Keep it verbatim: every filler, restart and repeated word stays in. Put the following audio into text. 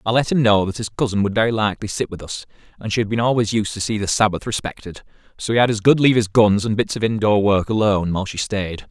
I let him know that his cousin would very likely sit with us, and she had been always used to see the Sabbath respected, so he had as good leave his guns and bits of indoor work alone while she stayed.